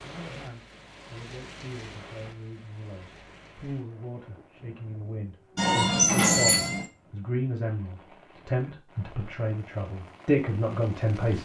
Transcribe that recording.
Sometimes I get feels of her reading willows, pools of water shaking in the wind, as green as emerald, to tempt and to portray the trouble. Dick had not gone 10 paces